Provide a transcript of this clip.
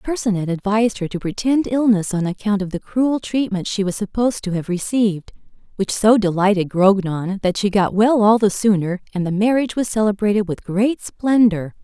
person had advised her to pretend illness on account of the cruel treatment she was supposed to have received, which so delighted Grognon that she got well all the sooner, and the marriage was celebrated with great splendor.